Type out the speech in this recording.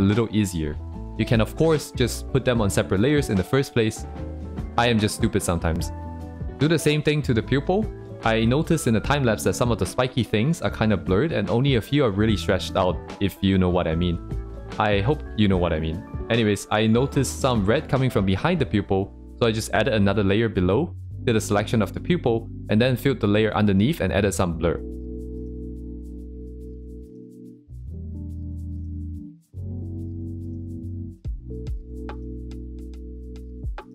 a little easier. You can of course just put them on separate layers in the first place. I am just stupid sometimes. Do the same thing to the pupil. I noticed in the time-lapse that some of the spiky things are kind of blurred and only a few are really stretched out, if you know what I mean. I hope you know what I mean. Anyways, I noticed some red coming from behind the pupil, so I just added another layer below, did a selection of the pupil, and then filled the layer underneath and added some blur.